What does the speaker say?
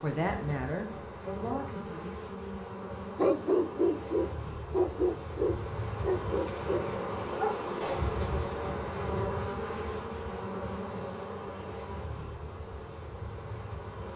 For that matter, the law can